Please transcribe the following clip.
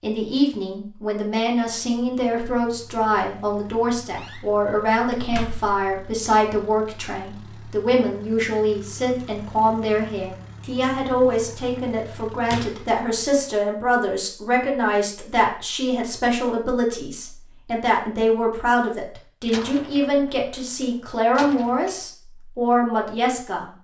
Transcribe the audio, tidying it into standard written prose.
In the evening, when the men are singing their throats dry on the doorstep or around the camp fire beside the work train, the women usually sit and comb their hair. Thea had always taken it for granted that her sister and brothers recognized that she had special abilities, and that they were proud of it. "Didn't you even get to see Clara Morris or Modjeska?"